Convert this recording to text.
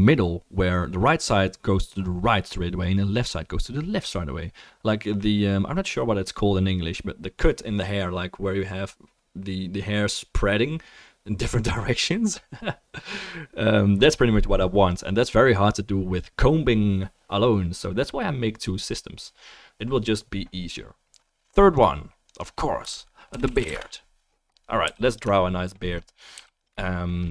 middle, where the right side goes to the right straight away and the left side goes to the left straight away. Like the, I'm not sure what it's called in English, but the cut in the hair, like where you have the hair spreading in different directions. That's pretty much what I want, and that's very hard to do with combing alone, so that's why I make 2 systems. It will just be easier. Third one, of course, the beard. Alright, let's draw a nice beard.